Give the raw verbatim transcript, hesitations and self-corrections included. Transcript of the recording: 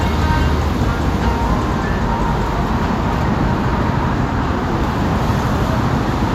(no speech)